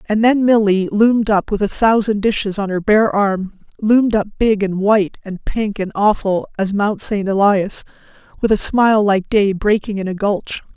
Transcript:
And then Milly loomed up with 1,000 dishes on her bare arm, loomed up big and white and pink and awful as Mount St. Elias, with a smile like day breaking in a gulch.